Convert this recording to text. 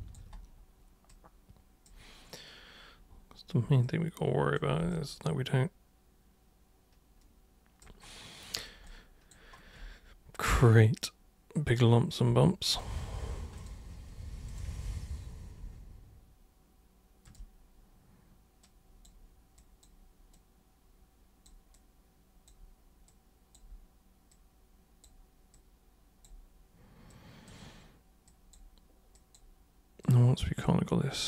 The main thing we gotta worry about is that we don't create big lumps and bumps. And once we kind of got this